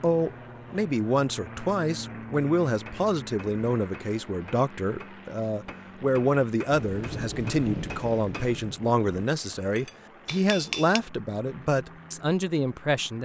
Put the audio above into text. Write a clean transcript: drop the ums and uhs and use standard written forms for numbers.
Oh, maybe once or twice, when Will has positively known of a case where where one of the others has continued to call on patients longer than necessary. He has laughed about it, but... It's under the impression